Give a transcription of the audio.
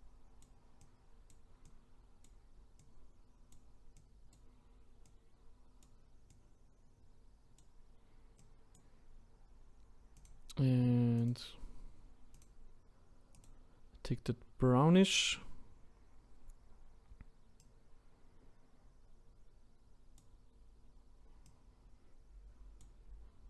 And take that brownish.